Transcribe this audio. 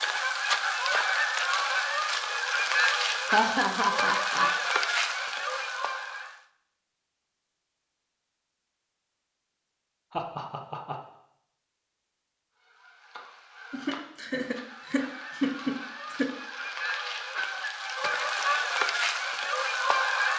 (no speech)